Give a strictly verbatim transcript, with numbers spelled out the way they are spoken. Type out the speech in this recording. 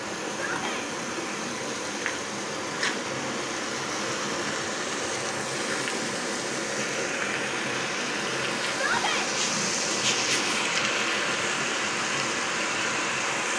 (no speech)